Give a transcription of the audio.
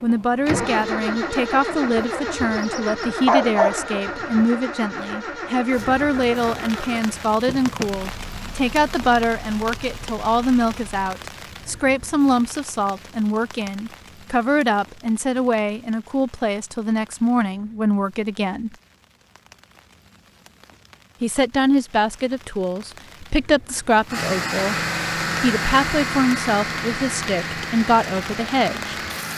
When the butter is gathering, take off the lid of the churn to let the heated air escape and move it gently. Have your butter ladle and pan scalded and cooled. Take out the butter and work it till all the milk is out. Scrape some lumps of salt and work in. Cover it up and set away in a cool place till the next morning, when work it again. He set down his basket of tools, picked up the scrap of oak wool, beat a pathway for himself with his stick, and got over the hedge.